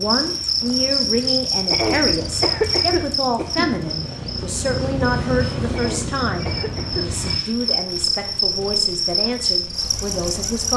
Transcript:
One, clear, ringing, and imperious, yet withal feminine, was certainly not heard for the first time. The subdued and respectful voices that answered were those of his